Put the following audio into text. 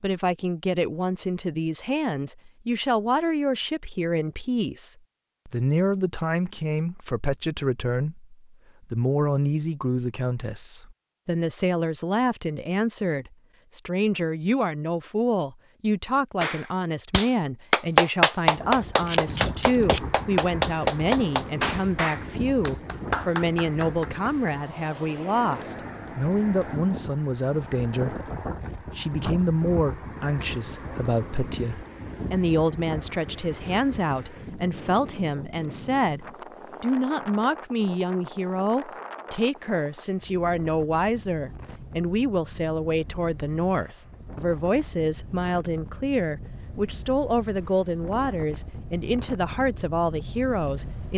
But if I can get it once into these hands, you shall water your ship here in peace." The nearer the time came for Petya to return, the more uneasy grew the Countess. Then the sailors laughed and answered, "Stranger, you are no fool. You talk like an honest man, and you shall find us honest too. We went out many, and come back few, for many a noble comrade have we lost." Knowing that one son was out of danger, she became the more anxious about Petya. And the old man stretched his hands out and felt him and said, "Do not mock me, young hero. Take her, since you are no wiser, and we will sail away toward the north." Her voices, mild and clear, which stole over the golden waters and into the hearts of all the heroes,